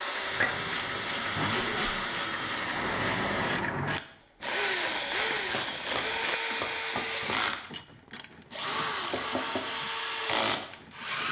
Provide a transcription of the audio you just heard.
(no speech)